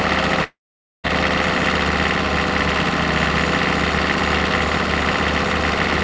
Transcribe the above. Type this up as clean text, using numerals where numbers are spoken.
(no speech)